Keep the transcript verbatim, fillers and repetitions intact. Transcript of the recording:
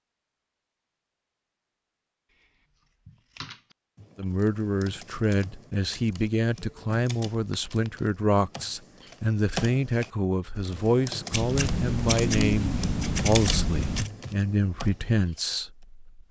The murderer's tread as he began to climb over the splintered rocks, and the faint echo of his voice calling him by name, falsely and in pretence.